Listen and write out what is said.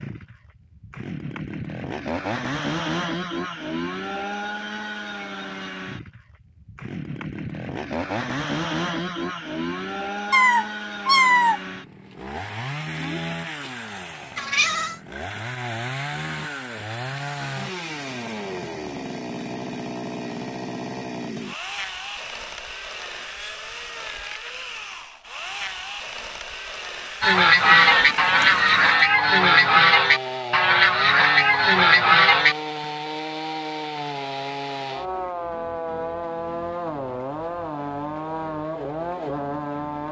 (no speech)